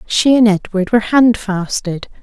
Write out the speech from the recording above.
She and Edward were handfasted,